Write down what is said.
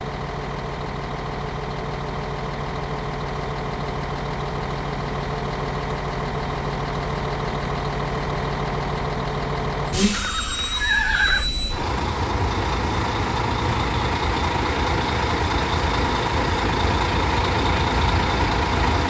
(no speech)